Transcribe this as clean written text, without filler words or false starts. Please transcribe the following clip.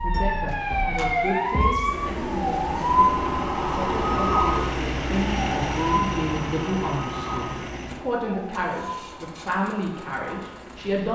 Rebecca had a good taste in everything that was cooked, such as what we would call things that really gave a little on the stove. Caught in the carriage, the family carriage, she adopted